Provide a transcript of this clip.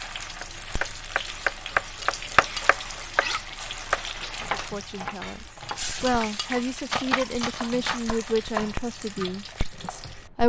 Fortune teller. Well, have you succeeded in the commission with which I entrusted you?